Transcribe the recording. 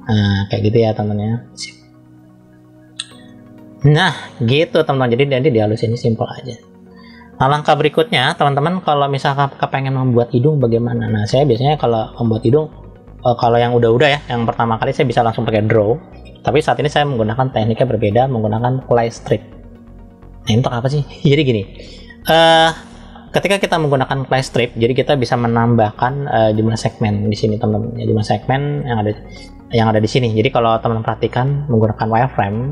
Nah, kayak gitu ya teman-teman ya. Nah, gitu teman-teman. Jadi dihalusin, simpel aja. Nah, langkah berikutnya teman-teman, kalau misalkan kepengen membuat hidung bagaimana? Nah, saya biasanya kalau membuat hidung, kalau yang udah ya, yang pertama kali saya bisa langsung pakai draw. Tapi saat ini saya menggunakan tekniknya berbeda, menggunakan clay strip. Nah, untuk apa sih? Jadi gini, ketika kita menggunakan clay strip, jadi kita bisa menambahkan jumlah segmen di sini teman-teman. Jumlah segmen yang ada di sini. Jadi kalau teman-teman perhatikan menggunakan wireframe,